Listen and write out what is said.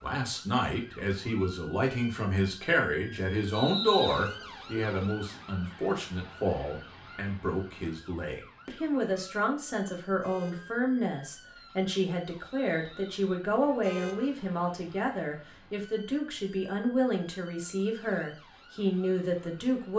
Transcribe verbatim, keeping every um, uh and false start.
Last night, as he was alighting from his carriage at his own door, he had a most unfortunate fall, and broke his leg. Him with a strong sense of her own firmness, and she had declared that she would go away and leave him altogether if the Duke should be unwilling to receive her. He knew that the Duke would